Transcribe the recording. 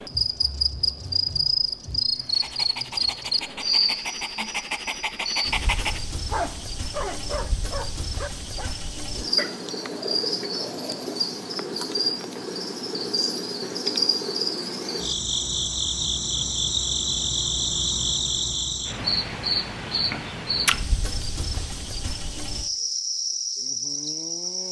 (no speech)